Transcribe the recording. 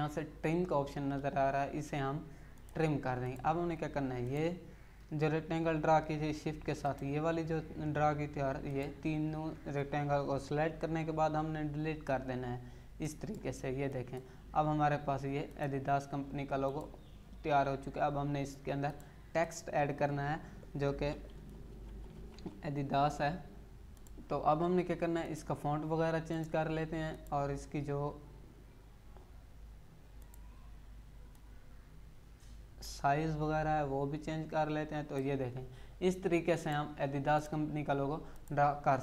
यहाँ से ट्रिम का ऑप्शन नज़र आ रहा है, इसे हम ट्रिम कर देंगे। अब हमें क्या करना है, ये जो रेक्टेंगल ड्रा की थी शिफ्ट के साथ ये वाली जो ड्रा की थी और ये तीनों रेक्टेंगल को सिलेक्ट करने के बाद हमने डिलीट कर देना है इस तरीके से। ये देखें अब हमारे पास ये एडिडास कंपनी का लोगो तैयार हो चुका है। अब हमने इसके अंदर टेक्स्ट ऐड करना है जो कि एडिडास है। तो अब हमने क्या करना है, इसका फ़ॉन्ट वगैरह चेंज कर लेते हैं और इसकी जो साइज़ वगैरह है वो भी चेंज कर लेते हैं। तो ये देखें इस तरीके से हम एडिडास कंपनी का लोगो ड्रा कर